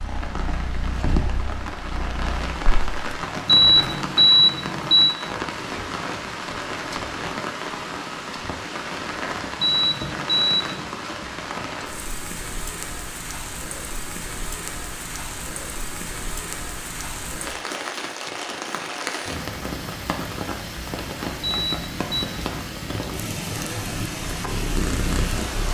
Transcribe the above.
(no speech)